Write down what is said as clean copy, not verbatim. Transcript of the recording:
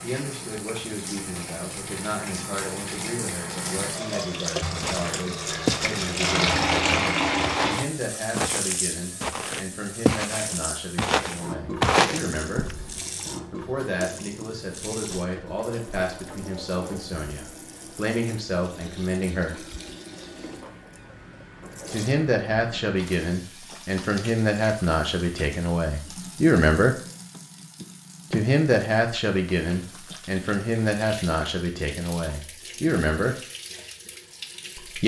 He understood what she was weeping about, but could not in his heart at once agree with her, but what he had regarded from God was from him that hath shall be given, and from him that hath not shall be taken away. You remember? Before that, Nicholas had told his wife all that had passed between himself and Sonia, blaming himself and commending her. To him that hath shall be given, and from him that hath not shall be taken away. You remember? To him that hath shall be given, and from him that hath not shall be taken away. You remember?